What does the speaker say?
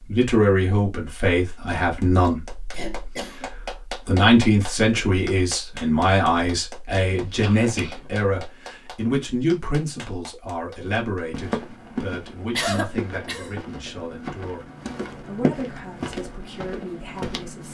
literary hope and faith, I have none. The 19th century is, in my eyes, a genesic era in which new principles are elaborated, but in which nothing that is written shall endure. What other crafts has procured me happiness of